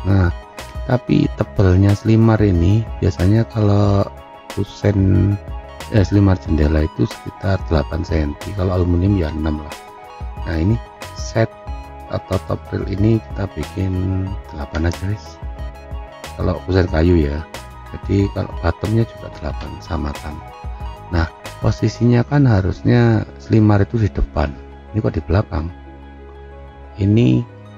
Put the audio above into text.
Nah, tapi tebelnya selimar ini biasanya kalau kusen selimar jendela itu sekitar 8 cm, kalau aluminium ya 6 lah. Nah, ini set atau top rail ini kita bikin 8 aja guys, kalau kusen kayu ya. Jadi kalau bottomnya juga 8 samakan. Nah, posisinya kan harusnya selimar itu di depan, ini kok di belakang. Ini